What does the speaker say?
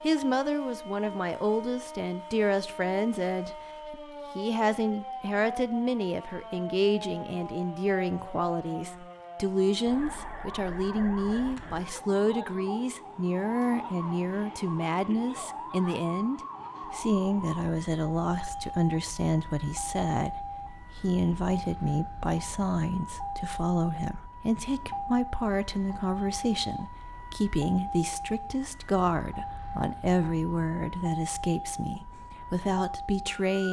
His mother was one of my oldest and dearest friends, and he has inherited many of her engaging and endearing qualities. Delusions, which are leading me by slow degrees nearer and nearer to madness in the end. Seeing that I was at a loss to understand what he said, he invited me by signs to follow him and take my part in the conversation, keeping the strictest guard on every word that escapes me, without betraying